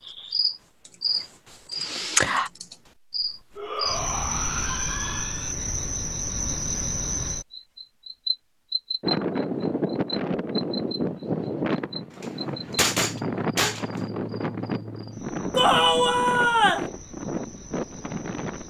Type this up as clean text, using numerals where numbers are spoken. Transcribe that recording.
Boa!